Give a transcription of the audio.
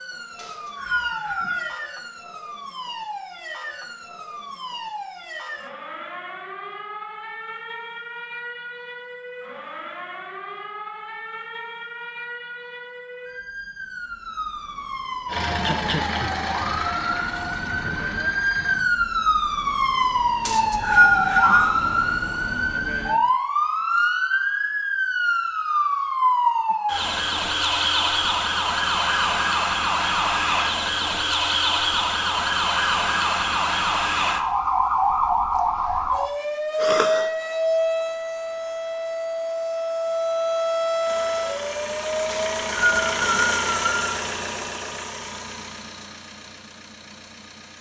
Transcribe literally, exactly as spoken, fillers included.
(no speech)